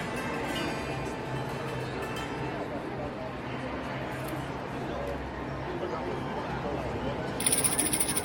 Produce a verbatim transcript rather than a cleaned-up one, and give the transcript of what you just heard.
(no speech)